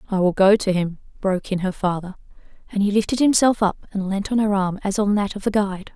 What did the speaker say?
"I will go to him," broke in her father, and he lifted himself up and leant on her arm as on that of the guide.